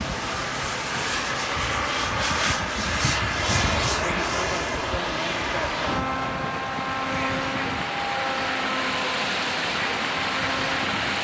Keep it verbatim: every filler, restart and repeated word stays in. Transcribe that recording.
Thank you so much for joining me, Kat.